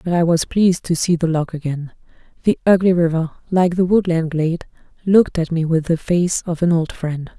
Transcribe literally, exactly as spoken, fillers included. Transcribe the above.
but I was pleased to see the loch again. The ugly river, like the woodland glade, looked at me with the face of an old friend.